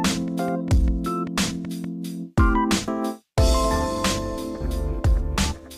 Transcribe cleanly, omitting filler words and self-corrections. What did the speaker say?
(no speech)